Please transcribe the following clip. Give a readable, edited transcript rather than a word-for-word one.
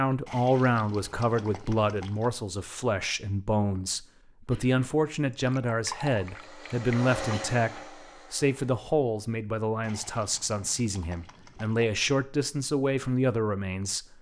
All round was covered with blood and morsels of flesh and bones, but the unfortunate Jemadar's head had been left intact, save for the holes made by the lion's tusks on seizing him, and lay a short distance away from the other remains,